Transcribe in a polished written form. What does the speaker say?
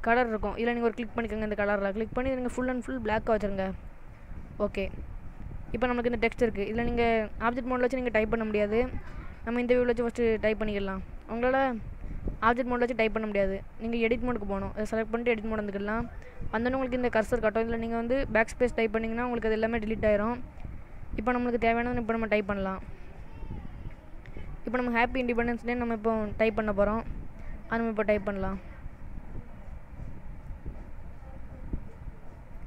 Colour இருக்கும். இல்லை நீங்கள் ஒரு கிளிக் பண்ணிக்கோங்க, இந்த கலரில் கிளிக் பண்ணி நீங்கள் ஃபுல் அண்ட் ஃபுல் பிளாக்காக வச்சுருங்க. ஓகே, இப்போ நம்மளுக்கு இந்த டெக்ஸ்ட் இருக்குது. இதில் நீங்கள் ஆப்ஜெக்ட் மோடில் வச்சு நீங்கள் டைப் பண்ண முடியாது. நம்ம இந்த வியூவில் வச்சு ஃபஸ்ட்டு டைப் பண்ணிக்கலாம். உங்களால் ஆப்ஜெக்ட் மோடில் வச்சு டைப் பண்ண முடியாது. நீங்கள் எடிட் மோடுக்கு போகணும். அதை செலக்ட் பண்ணிட்டு எடிட் மோட் வந்துக்கலாம். வந்தோடனே உங்களுக்கு இந்த கர்சர் காட்டும். இதில் நீங்கள் வந்து பேக் ஸ்பேஸ் டைப் பண்ணிங்கன்னா உங்களுக்கு அது எல்லாமே டிலீட் ஆயிரும். இப்போ நம்மளுக்கு தேவையானது இப்போ நம்ம டைப் பண்ணலாம். இப்போ நம்ம ஹாப்பி இண்டிபெண்டன்ஸ் டே நம்ம இப்போ டைப் பண்ண போகிறோம். அது நம்ம இப்போ டைப் பண்ணலாம்.